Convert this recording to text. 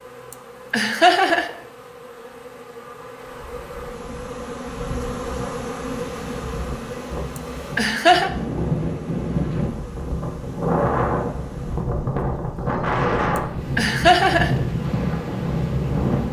(no speech)